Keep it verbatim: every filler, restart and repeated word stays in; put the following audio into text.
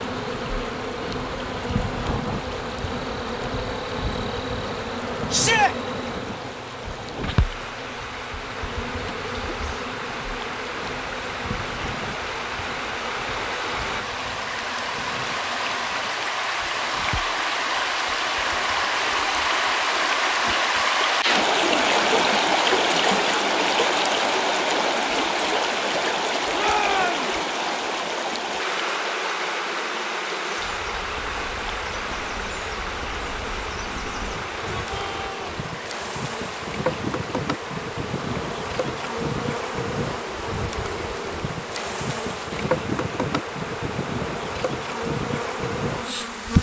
Shit!